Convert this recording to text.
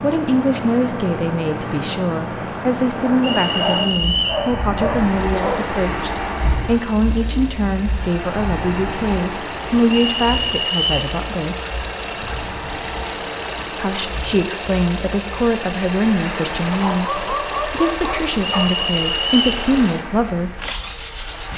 What an English nosegay they made, to be sure, as they stood in the back of the room, while Pater Familias approached, and calling each in turn, gave her a lovely bouquet from a huge basket held by the butler. "Hush," she exclaimed at this chorus of Hibernian Christian names. "It is Patricia's undeclared, impecunious lover."